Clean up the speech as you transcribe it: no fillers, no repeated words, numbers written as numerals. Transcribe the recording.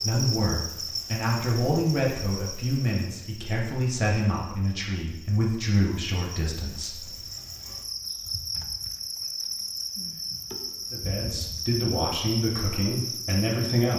None were, and after holding Redcoat a few minutes, he carefully set him up in a tree and withdrew a short distance. The beds, did the washing, the cooking, and everything else.